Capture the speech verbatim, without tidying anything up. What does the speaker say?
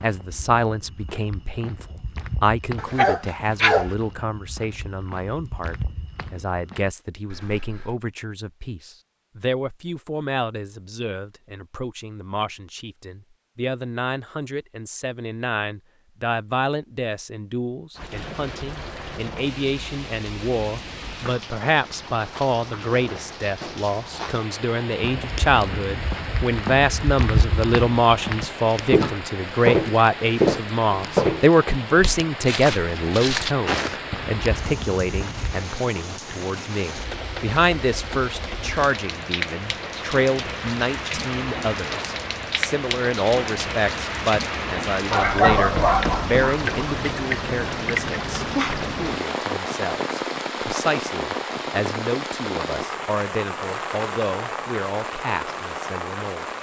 As the silence became painful, I concluded to hazard a little conversation on my own part, as I had guessed that he was making overtures of peace. There were few formalities observed in approaching the Martian chieftain. The other nine hundred seventy-nine died violent deaths in duels, in hunting, in aviation, and in war, but perhaps by far the greatest death loss comes during the age of childhood, when vast numbers of the little Martians fall victim to the great white apes of Mars. They were conversing together in low tones and gesticulating and pointing towards me. Behind this first charging demon trailed nineteen others, similar in all respects, but, as I learned later, bearing individual characteristics peculiar to themselves, precisely as no two of us are identical, although we are all cast in a similar mold.